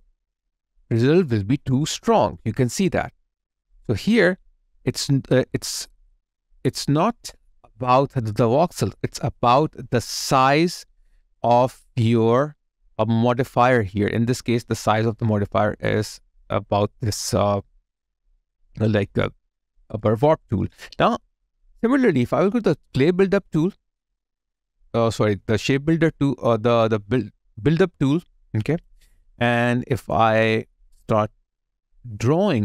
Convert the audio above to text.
result will be too strong. You can see that. So here, it's not about the voxel. It's about the size of your modifier here. In this case, the size of the modifier is about this like a warp tool. Now, similarly, if I will go to the clay buildup tool, the shape builder tool, or the buildup tool, okay, and if I start drawing